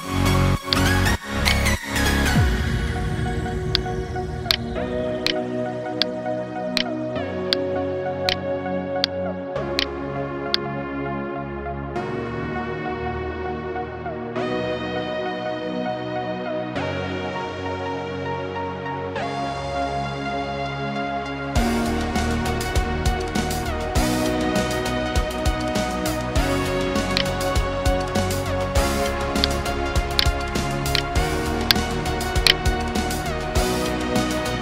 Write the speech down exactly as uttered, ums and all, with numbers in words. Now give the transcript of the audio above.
(no speech)